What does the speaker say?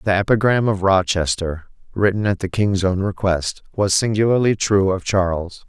The epigram of Rochester, written at the king's own request, was singularly true of Charles.